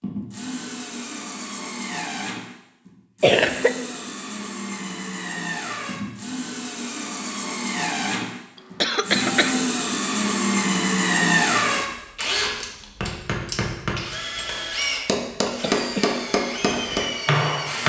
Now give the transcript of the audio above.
(no speech)